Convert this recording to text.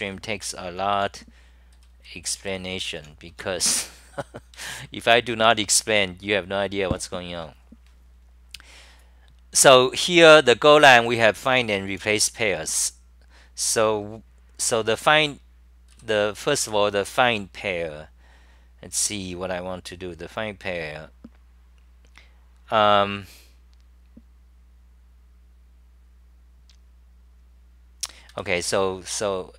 stream takes a lot explanation, because if I do not explain, you have no idea what's going on. So here the goal line, we have find and replace pairs. So the first of all, the find pair. Let's see what I want to do. The find pair. Okay, so